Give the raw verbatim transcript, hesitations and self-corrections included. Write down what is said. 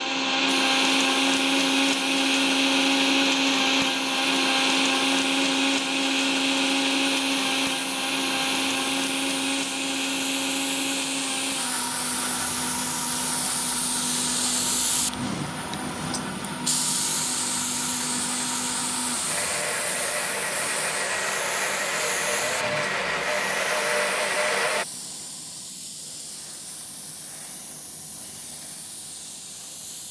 (no speech)